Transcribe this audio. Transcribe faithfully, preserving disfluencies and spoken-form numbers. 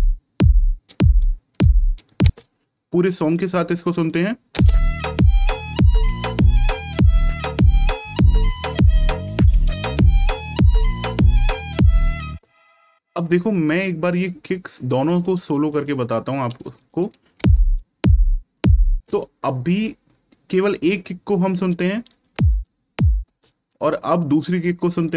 पूरे सॉन्ग के साथ इसको सुनते हैं। अब देखो मैं एक बार ये किक्स दोनों को सोलो करके बताता हूं आपको। तो अभी केवल एक किक को हम सुनते हैं और अब दूसरी किक को सुनते हैं।